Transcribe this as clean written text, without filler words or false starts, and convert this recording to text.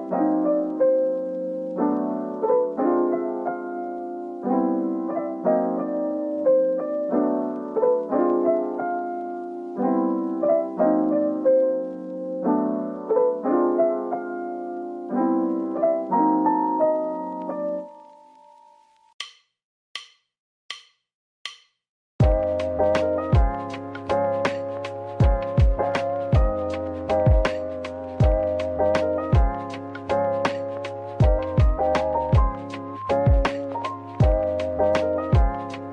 (no speech)